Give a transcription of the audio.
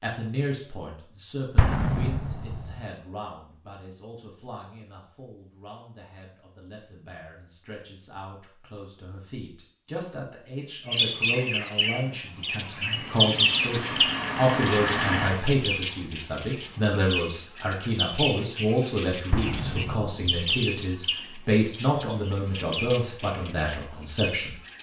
At the nearest point, the serpent winds its head round, but is also flung in a fold round the head of the lesser bear, and stretches out close to her feet, just at the edge of the corona or lunge decanter, called the scotia. Afterwards Antipater pursued the subject. Then there was Arsenopolis, who also left roofs for casting nativities, based not on the moment of birth, but on that of conception.